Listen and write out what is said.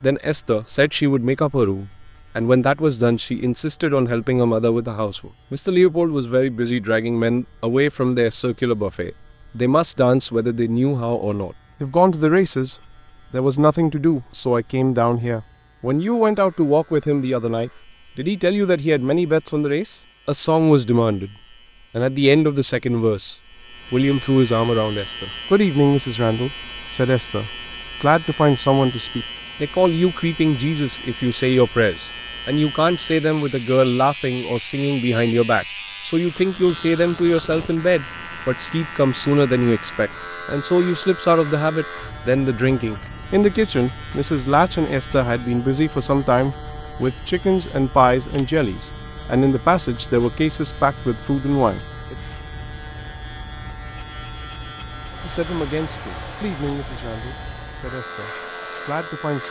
Then Esther said she would make up her room, and when that was done, she insisted on helping her mother with the housework. Mr. Leopold was very busy dragging men away from their circular buffet. They must dance whether they knew how or not. "You've gone to the races." "There was nothing to do, so I came down here." "When you went out to walk with him the other night, did he tell you that he had many bets on the race?" A song was demanded, and at the end of the second verse, William threw his arm around Esther. "Good evening, Mrs. Randall," said Esther, glad to find someone to speak. "They call you Creeping Jesus if you say your prayers, and you can't say them with a girl laughing or singing behind your back. So you think you'll say them to yourself in bed, but sleep comes sooner than you expect, and so you slips out of the habit. Then the drinking." In the kitchen, Mrs. Latch and Esther had been busy for some time with chickens and pies and jellies, and in the passage there were cases packed with food and wine. "Set him against me." "Good evening, Mrs. Randall," said Esther, glad to find